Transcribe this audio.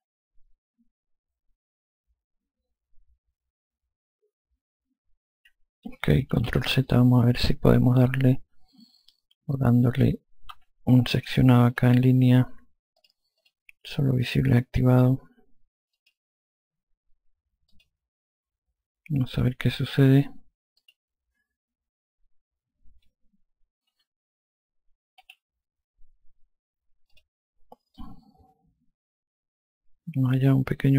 Ok, control Z, vamos a ver si podemos darle, o dándole un seccionado acá en línea, solo visible activado. Vamos a ver qué sucede. Hay un pequeño